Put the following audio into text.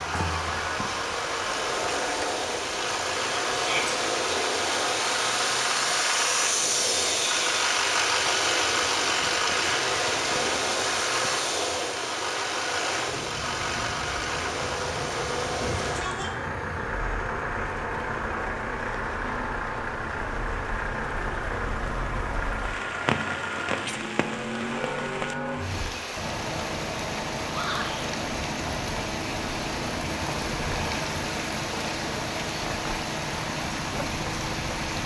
(no speech)